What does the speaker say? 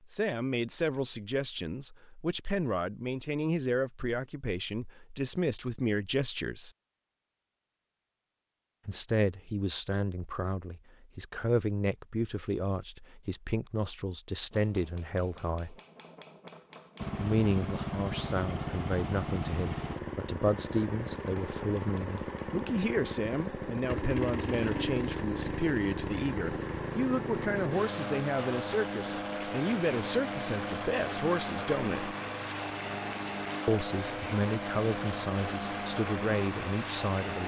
Sam made several suggestions, which Penrod, maintaining his air of preoccupation, dismissed with mere gestures. Instead, he was standing proudly, his curving neck beautifully arched, his pink nostrils distended and held high. The meaning of the harsh sounds conveyed nothing to him, but to Bud Stevens they were full of meaning. "Looky here, Sam," and now Penrod's manner changed from the superior to the eager. "You look what kind of horses they have in a circus, and you bet a circus has the best horses, don't it?" Horses of many colours and sizes stood arrayed on each side of the